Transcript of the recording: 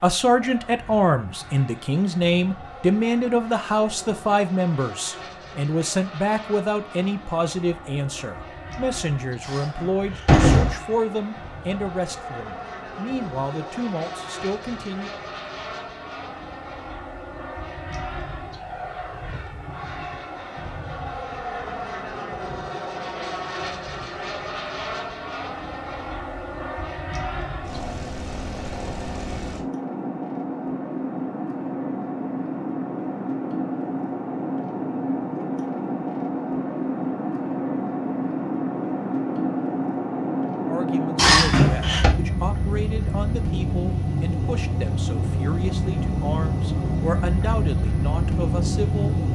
A sergeant-at-arms, in the king's name, demanded of the House the 5 members, and was sent back without any positive answer. Messengers were employed to search for them and arrest them. Meanwhile, the tumults still continued. Which operated on the people and pushed them so furiously to arms were undoubtedly not of a civil